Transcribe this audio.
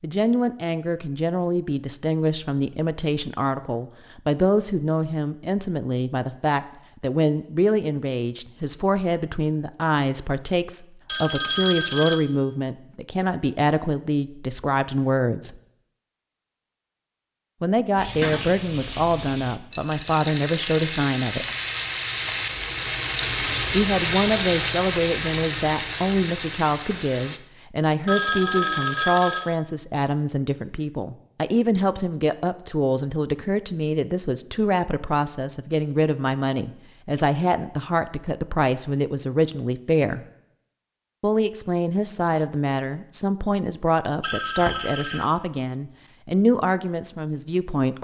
The genuine anger can generally be distinguished from the imitation article by those who know him intimately by the fact that when really enraged his forehead between the eyes partakes of a curious rotary movement that cannot be adequately described in words. When they got there, Bergman was all done up, but my father never showed a sign of it. We had one of those celebrated dinners that only Mr. Charles could give, and I heard speeches from Charles Francis Adams and different people. I even helped him get up tools until it occurred to me that this was too rapid a process of getting rid of my money, as I hadn't the heart to cut the price when it was originally fair. Fully explain his side of the matter, some point is brought up that starts Edison off again, and new arguments from his viewpoint